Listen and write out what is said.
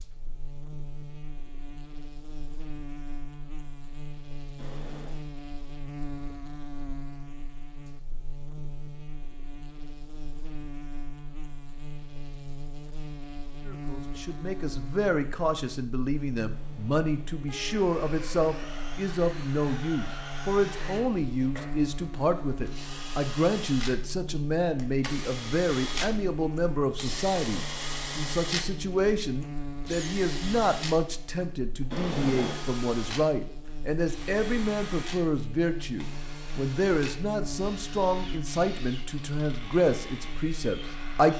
Miracles should make us very cautious in believing them. Money, to be sure, of itself is of no use, for its only use is to part with it. I grant you that such a man may be a very amiable member of society, in such a situation that he is not much tempted to deviate from what is right, and as every man prefers virtue when there is not some strong incitement to transgress its precepts, I